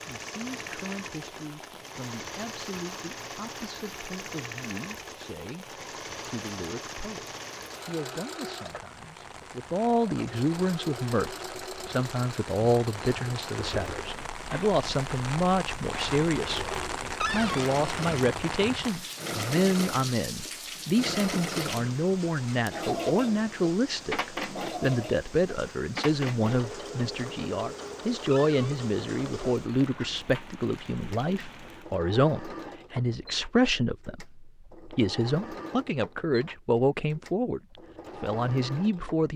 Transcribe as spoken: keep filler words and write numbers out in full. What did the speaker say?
and see current history from the absolutely opposite point of view, say, to the lyric poet. He has done this sometimes with all the exuberance of mirth, sometimes with all the bitterness of the satires. I've lost something much more serious. I've lost my reputation. Amen, amen. These sentences are no more natural or naturalistic than the deathbed utterances in one of Mister G R His joy and his misery before the ludicrous spectacle of human life are his own, and his expression of them is his own. Plucking up courage, Bobo came forward, fell on his knee before the